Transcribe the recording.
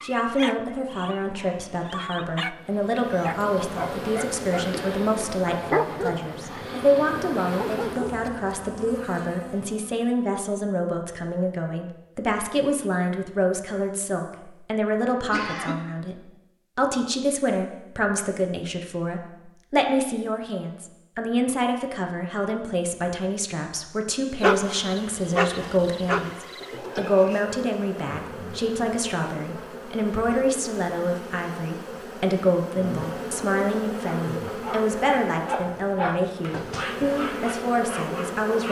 She often went with her father on trips about the harbor, and the little girl always thought that these excursions were the most delightful of pleasures. As they walked along, they could look out across the blue harbor and see sailing vessels and rowboats coming and going. The basket was lined with rose-colored silk, and there were little pockets all around it. "I'll teach you this winter," promised the good-natured Flora. "Let me see your hands." On the inside of the cover, held in place by tiny straps, were 2 pairs of shining scissors with gold handles, a gold-mounted emery bag shaped like a strawberry, an embroidery stiletto of ivory, and a gold thimble, smiling and friendly, and was better liked than Eleanor Mayhew, who, as Flora said, was always